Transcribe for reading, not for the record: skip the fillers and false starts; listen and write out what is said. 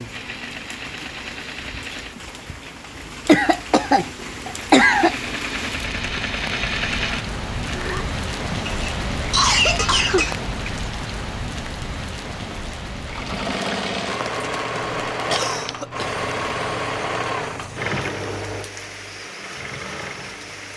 (no speech)